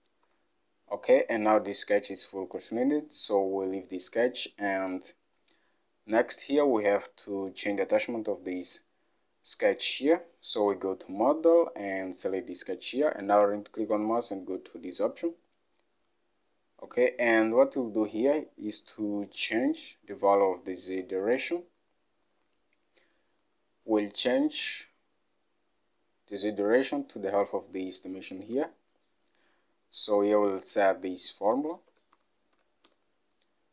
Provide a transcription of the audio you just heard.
Okay, and now this sketch is full completed, so we'll leave this sketch. And next here we have to change the attachment of this sketch here, so we go to model and select this sketch here, and now we're going to click on mouse and go to this option. Okay, and what we'll do here is to change the value of the Z direction. We'll change the Z direction to the half of this dimension here. So here we'll set this formula,